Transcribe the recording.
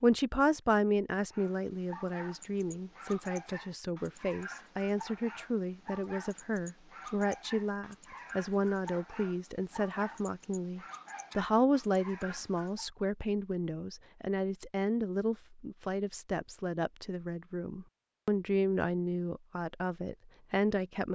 When she paused by me and asked me lightly of what I was dreaming, since I had such a sober face, I answered her truly that it was of her, whereat she laughed, as one not ill pleased, and said half mockingly: "The hall was lighted by small, square paned windows, and at its end a little flight of steps led up to the Red Room. No one dreamed I knew aught of it, and I kept